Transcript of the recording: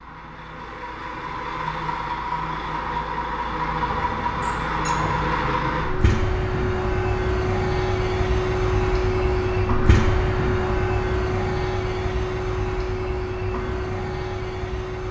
(no speech)